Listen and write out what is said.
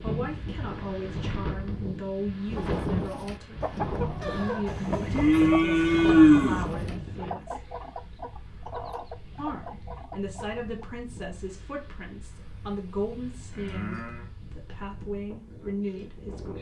A wife cannot always charm, though youth never alter. Only if motive flower and fields. Harm, and the sight of the princess's footprints on the golden sand, the pathway renewed his grief.